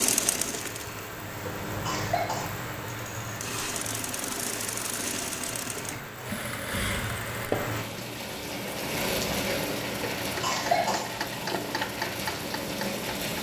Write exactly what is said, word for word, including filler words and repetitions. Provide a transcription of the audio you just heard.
(no speech)